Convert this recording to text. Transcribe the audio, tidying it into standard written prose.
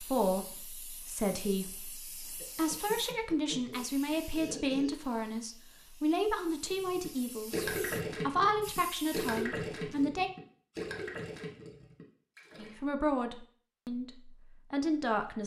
"For," said he, "as flourishing a condition as we may appear to be into foreigners, we labour under two mighty evils, a violent faction at home, and the danger from abroad, and in darkness